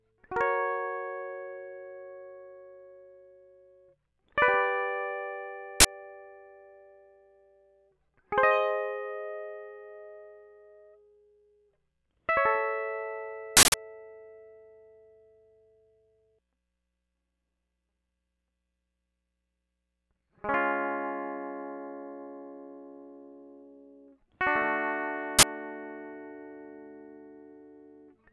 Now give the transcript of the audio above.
(no speech)